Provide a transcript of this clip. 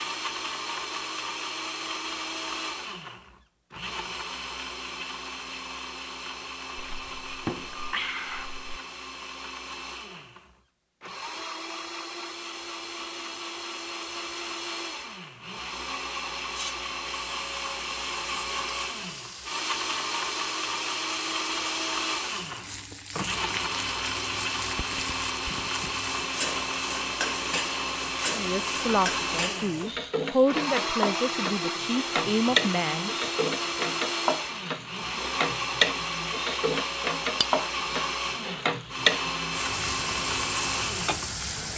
Yes, philosopher too, holding that pleasure should be the chief aim of man.